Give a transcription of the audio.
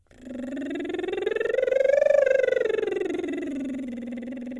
(no speech)